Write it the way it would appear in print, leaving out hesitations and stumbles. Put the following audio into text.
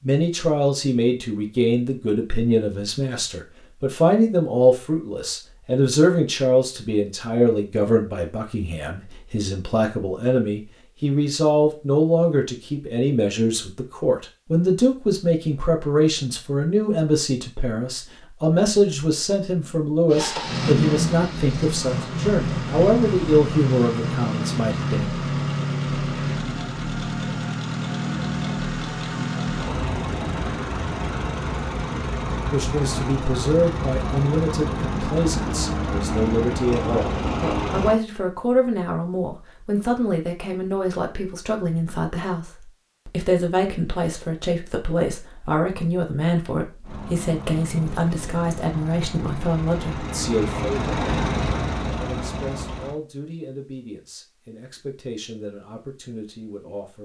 Many trials he made to regain the good opinion of his master, but finding them all fruitless, and observing Charles to be entirely governed by Buckingham, his implacable enemy, he resolved no longer to keep any measures with the court. When the Duke was making preparations for a new embassy to Paris, a message was sent him from Louis that he must not think of such a journey, however the ill humor of the Commons might have been. Which was to be preserved by unlimited complaisance. There was no liberty at all. I waited for a quarter of an hour or more, when suddenly there came a noise like people struggling inside the house. "If there's a vacant place for a chief of the police, I reckon you're the man for it," he said, gazing with undisguised admiration at my fellow lodger. C.A. Fairbairn expressed all duty and obedience in expectation that an opportunity would offer